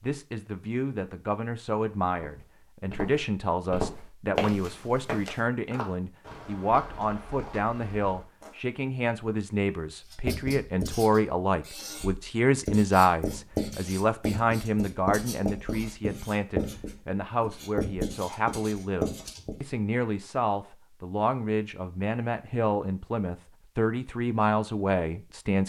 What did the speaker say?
This is the view that the governor so admired, and tradition tells us that when he was forced to return to England, he walked on foot down the hill, shaking hands with his neighbors, patriot and Tory alike, with tears in his eyes, as he left behind him the garden and the trees he had planted, and the house where he had so happily lived. Facing nearly south, the long ridge of Manamet Hill in Plymouth, 33 miles away, stands